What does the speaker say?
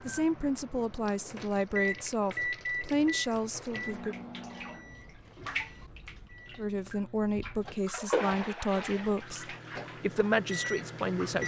The same principle applies to the library itself. Plain shelves filled with good than ornate bookcases lined with tawdry books. If the magistrates find this out,